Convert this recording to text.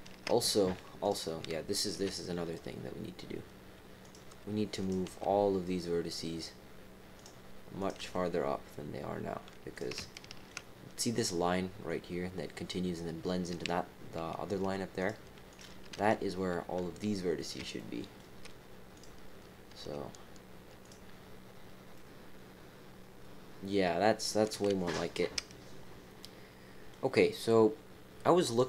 Also, yeah, this is another thing that we need to do. We need to move all of these vertices much farther up than they are now, because see this line right here that continues and then blends into the other line up there? That is where all of these vertices should be. So yeah, that's way more like it. Okay, so I was